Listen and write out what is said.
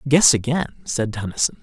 "Guess again," said Tennyson.